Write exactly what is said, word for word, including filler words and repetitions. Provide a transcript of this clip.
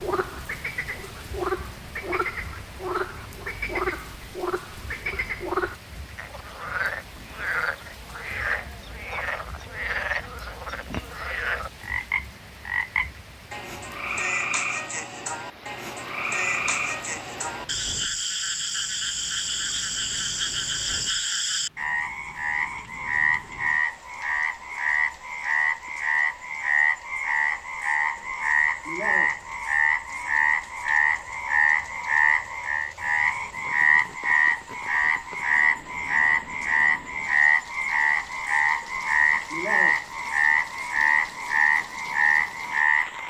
(no speech)